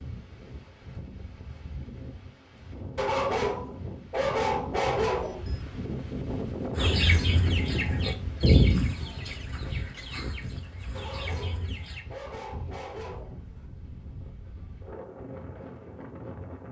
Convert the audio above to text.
(no speech)